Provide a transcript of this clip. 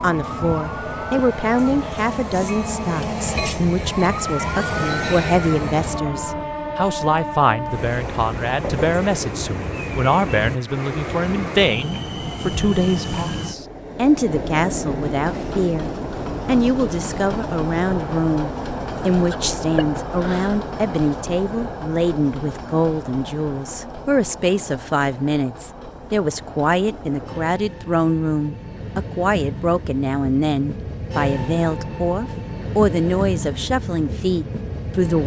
On the floor, they were pounding half a dozen stocks, in which Maxwell's customers were heavy investors. How shall I find the Baron Conrad to bear a message to him, when our Baron has been looking for him in vain for 2 days past? Enter the castle without fear, and you will discover a round room, in which stands a round ebony table laden with gold and jewels. For a space of 5 minutes, there was quiet in the crowded throne room, a quiet broken now and then by a veiled cough or the noise of shuffling feet through the